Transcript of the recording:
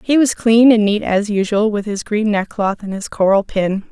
He was clean and neat as usual with his green neckcloth and his coral pin.